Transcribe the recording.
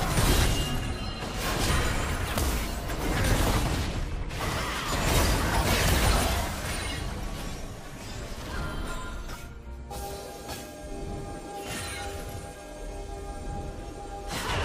(no speech)